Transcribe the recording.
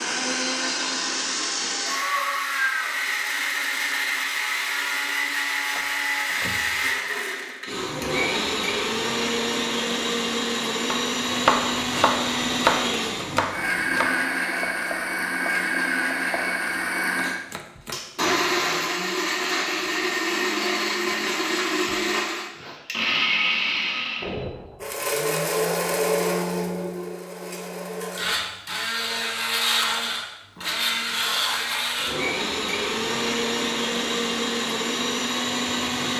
(no speech)